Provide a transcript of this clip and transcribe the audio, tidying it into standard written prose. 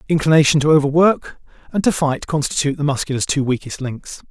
Inclination to overwork and to fight constitute the muscular's two weakest links.